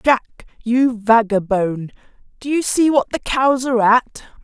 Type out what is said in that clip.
Jack, you vagabone, do you see what the cows are at?